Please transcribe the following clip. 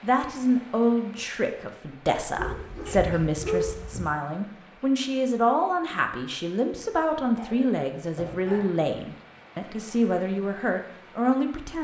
"That is an old trick of Fidessa," said her mistress, smiling. "When she is at all unhappy she limps about on 3 legs as if really lame. To see whether you are hurt, or only pretend."